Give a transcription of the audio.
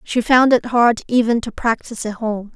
She found it hard even to practice at home.